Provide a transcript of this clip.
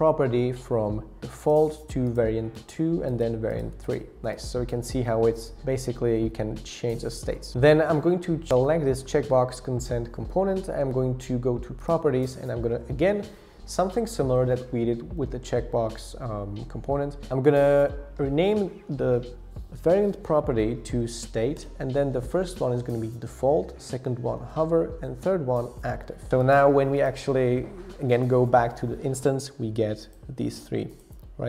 property from default to variant 2 and then variant 3. Nice. So you can see how it's basically you can change the states. Then I'm going to select this checkbox consent component. I'm going to go to properties and I'm going to again something similar that we did with the checkbox component. I'm going to rename the variant property to state, and then the first one is going to be default, second one hover, and third one active. So now when we actually again go back to the instance, we get these three, right?